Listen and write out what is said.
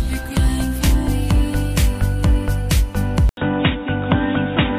(no speech)